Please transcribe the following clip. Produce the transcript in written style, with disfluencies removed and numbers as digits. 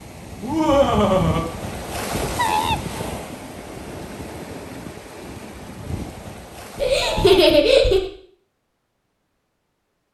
Whoa!